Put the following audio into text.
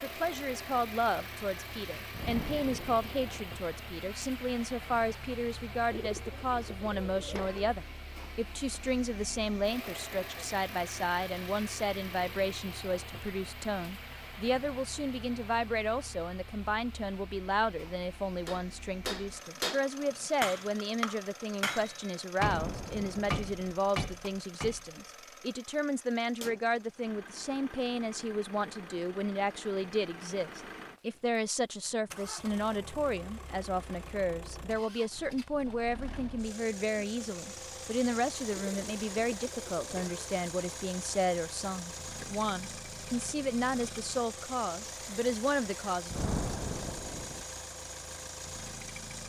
For pleasure is called love towards Peter, and pain is called hatred towards Peter, simply insofar as Peter is regarded as the cause of one emotion or the other. If two strings of the same length are stretched side by side, and one set in vibration so as to produce tone, the other will soon begin to vibrate also, and the combined tone will be louder than if only one string produced it. For as we have said, when the image of the thing in question is aroused, inasmuch as it involves the thing's existence, it determines the man to regard the thing with the same pain as he was wont to do when it actually did exist. If there is such a surface in an auditorium, as often occurs, there will be a certain point where everything can be heard very easily, but in the rest of the room it may be very difficult to understand what is being said or sung. 1. Conceive it not as the sole cause, but as one of the causes.